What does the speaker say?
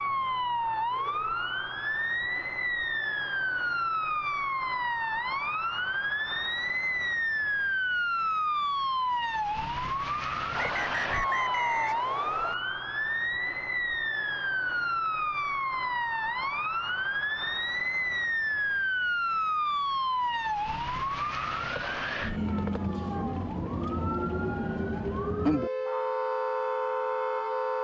(no speech)